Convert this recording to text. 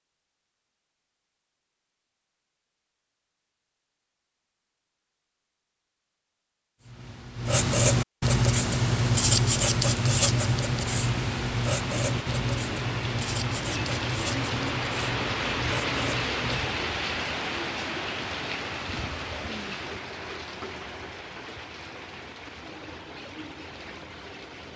(no speech)